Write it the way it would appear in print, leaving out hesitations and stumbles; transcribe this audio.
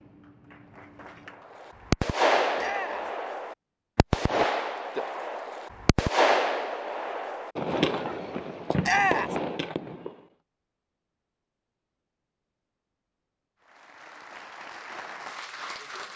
(no speech)